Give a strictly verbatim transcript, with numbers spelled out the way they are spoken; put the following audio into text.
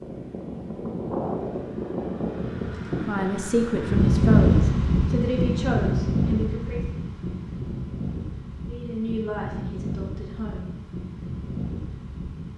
Acquiring a secret from his foes, so that if he chose, and with caprice, lead a new life in his adopted home.